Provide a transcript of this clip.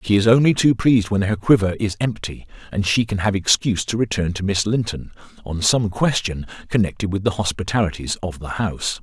He is only too pleased when her quiver is empty and she can have excuse to return to Miss Linton on some question connected with the hospitalities of the house.